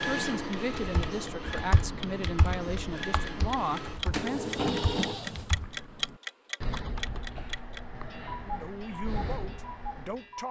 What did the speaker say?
persons convicted in the district for acts committed in violation of district law were transferred. No, you won't. Don't talk.